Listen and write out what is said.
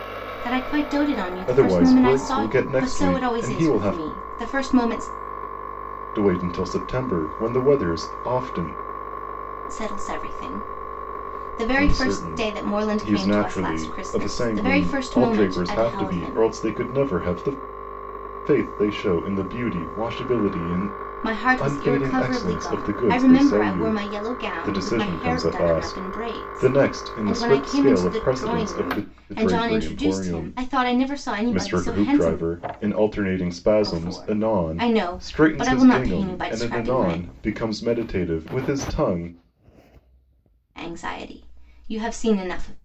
That I quite doted on you the first moment I saw you, but so it always is with me. The first moments... to wait until September, when the weather's often... settles everything. The very first day that Moreland came to us last Christmas, the very first moment I held him. Or else they could never have the faith they show in the beauty, washability, and my heart was irrecoverably gone. I remember I wore my yellow gown with my hair done up in braids. The next in the split scale of precedence of the and John introduced him, I thought I never saw anybody so handsome. Mr. Hoopdriver, in alternating spasms, anon, I know, straightens his gingham, and in anon becomes meditative with his tongue. Anxiety. You have seen enough of